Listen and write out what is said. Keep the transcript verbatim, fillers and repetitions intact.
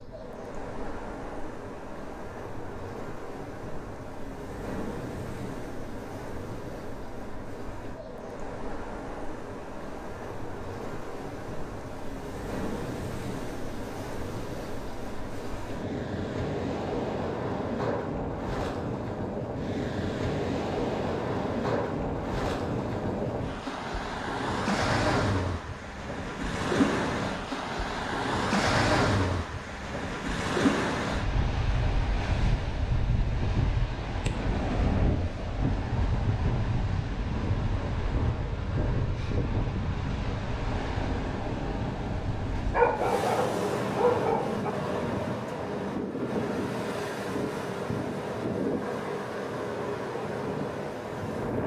(no speech)